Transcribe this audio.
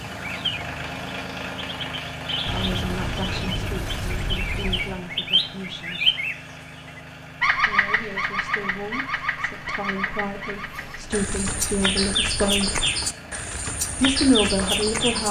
I'm using that dashing speed to feed young for definition. The radio is still warm, said Tommy quietly, stooping to overlook a stone. Mr. Milburn had a little